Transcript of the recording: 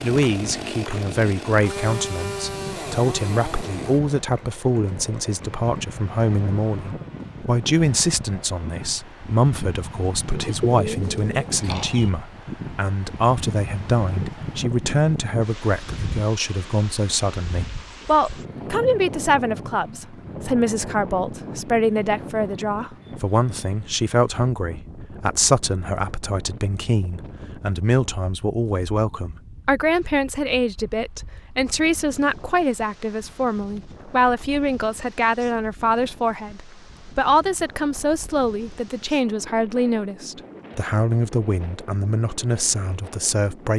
Louise, keeping a very grave countenance, told him rapidly all that had befallen since his departure from home in the morning. By due insistence on this, Mumford of course put his wife into an excellent humour, and after they had dined, she returned to her regret that the girl should have gone so suddenly. "Well, come and beat the 7 of clubs," said Mrs. Carr-Boldt, spreading the deck for the draw. For one thing, she felt hungry. At Sutton her appetite had been keen, and mealtimes were always welcome. Our grandparents had aged a bit, and Therese was not quite as active as formerly, while a few wrinkles had gathered on her father's forehead. But all this had come so slowly that the change was hardly noticed. The howling of the wind and the monotonous sound of the surf breaking